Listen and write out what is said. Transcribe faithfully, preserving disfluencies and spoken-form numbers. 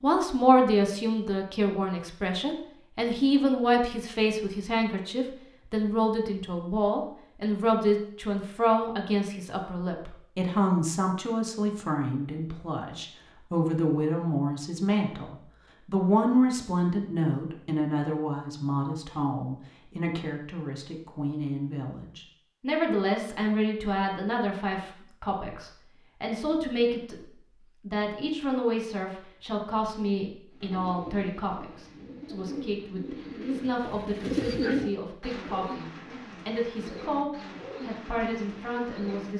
Once more they assumed the careworn expression, and he even wiped his face with his handkerchief, then rolled it into a ball and rubbed it to and fro against his upper lip. It hung sumptuously framed in plush over the Widow Morris's mantel, the one resplendent note in an otherwise modest home in a characteristic Queen Anne village. Nevertheless, I am ready to add another five kopecks, and so to make it that each runaway serf shall cost me in all thirty kopecks. It was caked with snuff of the consistency of thick coffee, and that his coat had parted in front and was